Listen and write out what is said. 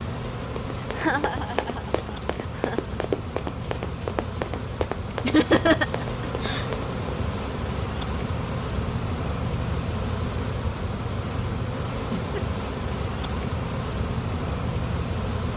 (no speech)